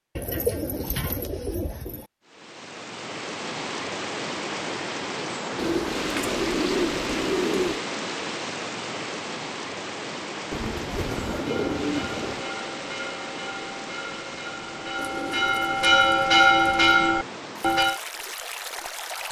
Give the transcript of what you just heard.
(no speech)